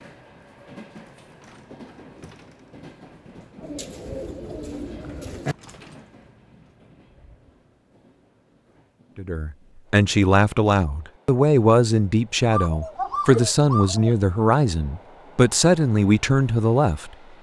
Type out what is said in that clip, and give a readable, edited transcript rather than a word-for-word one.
And she laughed aloud. The way was in deep shadow, for the sun was near the horizon, but suddenly we turned to the left,